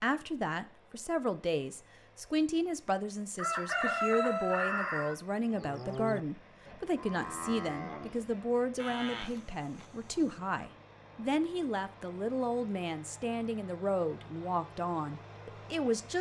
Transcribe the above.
After that, for several days, Squinty and his brothers and sisters could hear the boy and the girls running about the garden, but they could not see them because the boards around the pig pen were too high. Then he left the little old man standing in the road and walked on. It was just